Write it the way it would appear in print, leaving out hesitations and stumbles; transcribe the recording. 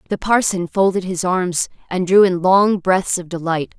The parson folded his arms and drew in long breaths of delight.